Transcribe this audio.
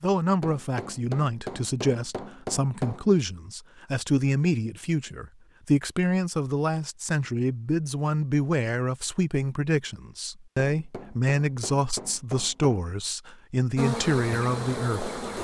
though a number of facts unite to suggest some conclusions as to the immediate future, the experience of the last century bids one beware of sweeping predictions. Today, man exhausts the stores in the interior of the earth.